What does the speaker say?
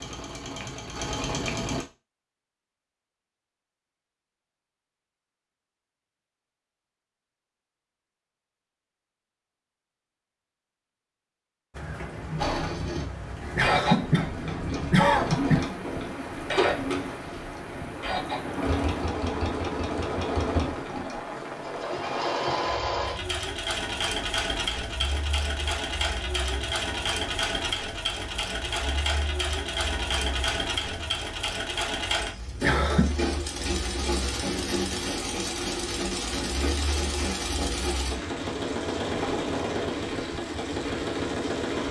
(no speech)